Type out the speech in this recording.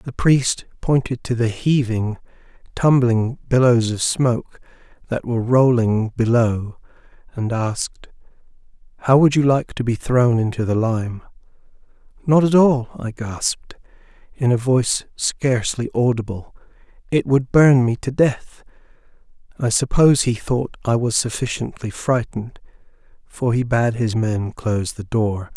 The priest pointed to the heaving, tumbling billows of smoke that were rolling below, and asked, "How would you like to be thrown into the lime?" "Not at all," I gasped, in a voice scarcely audible. "It would burn me to death." I suppose he thought I was sufficiently frightened, for he bade his men close the door.